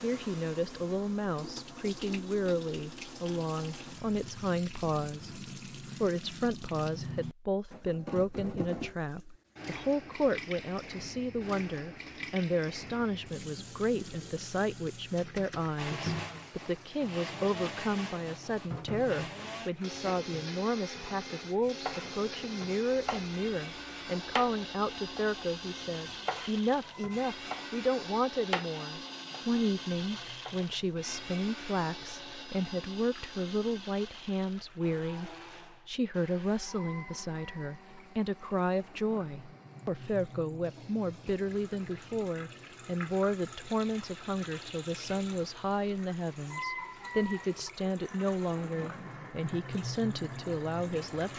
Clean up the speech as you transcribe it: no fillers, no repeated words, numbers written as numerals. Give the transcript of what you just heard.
Here he noticed a little mouse creeping wearily along on its hind paws, for its front paws had both been broken in a trap. The whole court went out to see the wonder, and their astonishment was great at the sight which met their eyes. But the king was overcome by a sudden terror when he saw the enormous pack of wolves approaching nearer and nearer, and calling out to Ferko, he said, "Enough, enough, we don't want any more." One evening, when she was spinning flax and had worked her little white hands weary, she heard a rustling beside her and a cry of joy. For Ferko wept more bitterly than before, and bore the torments of hunger till the sun was high in the heavens. Then he could stand it no longer, and he consented to allow his left